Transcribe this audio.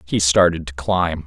He started to climb.